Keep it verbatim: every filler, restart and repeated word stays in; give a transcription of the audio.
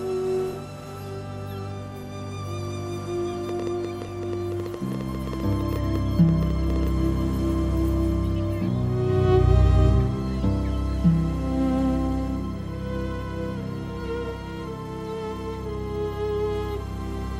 (no speech)